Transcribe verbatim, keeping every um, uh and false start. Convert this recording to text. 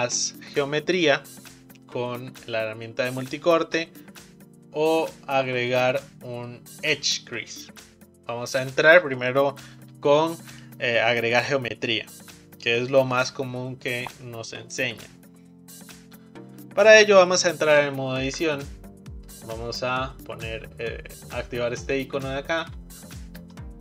geometría con la herramienta de multicorte o agregar un Edge Crease. Vamos a entrar primero con eh, agregar geometría, que es lo más común que nos enseña. Para ello vamos a entrar en modo edición. Vamos a poner, eh, activar este icono de acá.